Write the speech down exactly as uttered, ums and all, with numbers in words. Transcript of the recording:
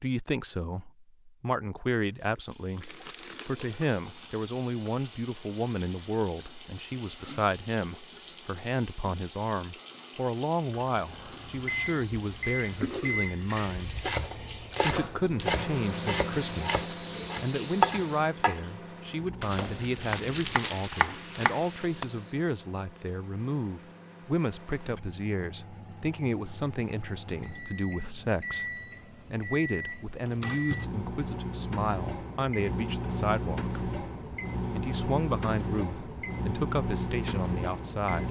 "Do you think so?" Martin queried absently, for to him there was only one beautiful woman in the world, and she was beside him, her hand upon his arm. For a long while she was sure he was bearing her feeling in mind, since it couldn't have changed since Christmas, and that when she arrived there she would find that he had had everything altered and all traces of Vera's life there removed. Wemyss pricked up his ears, thinking it was something interesting to do with sex, and waited with an amused, inquisitive smile until they had reached the sidewalk, and he swung behind Ruth and took up his station on the outside.